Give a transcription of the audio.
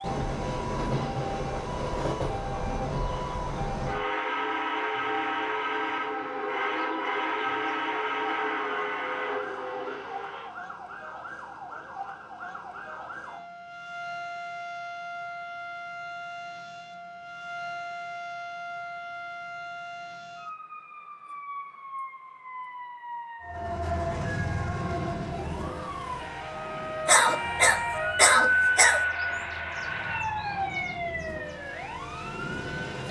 (no speech)